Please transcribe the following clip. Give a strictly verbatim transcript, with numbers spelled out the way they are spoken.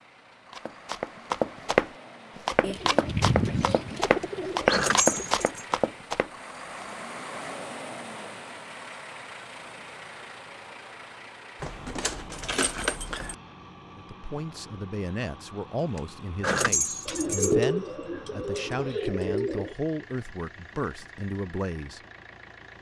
Points of the bayonets were almost in his face, and then, at the shouted command, the whole earthwork burst into a blaze.